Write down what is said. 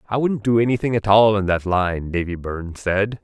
I wouldn't do anything at all in that line, Davy Byrne said.